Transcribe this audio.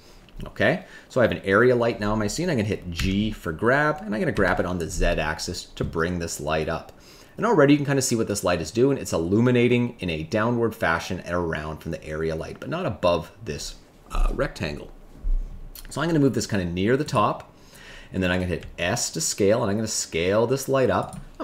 Okay, so I have an area light now in my scene. I'm going to hit G for grab, and I'm going to grab it on the Z axis to bring this light up. And already you can kind of see what this light is doing. It's illuminating in a downward fashion and around from the area light, but not above this rectangle. So I'm going to move this kind of near the top, and then I'm going to hit S to scale, and I'm going to scale this light up.